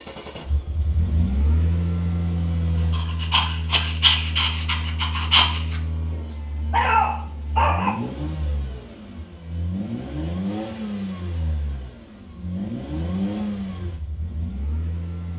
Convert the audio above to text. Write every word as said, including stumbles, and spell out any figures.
(no speech)